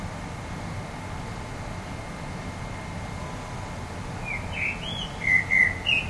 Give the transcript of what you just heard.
(no speech)